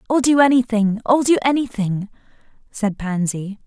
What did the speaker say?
I'll do anything, said Pansy.